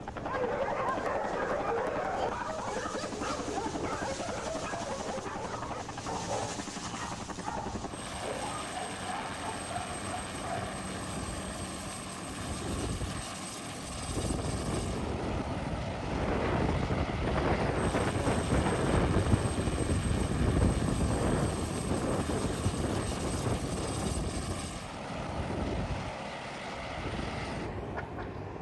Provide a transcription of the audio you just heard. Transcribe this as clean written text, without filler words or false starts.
(no speech)